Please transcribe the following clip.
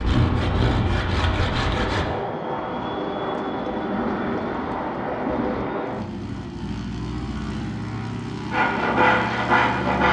(no speech)